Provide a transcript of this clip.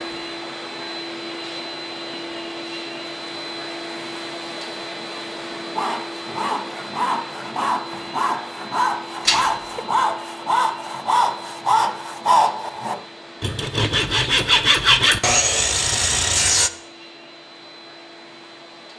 (no speech)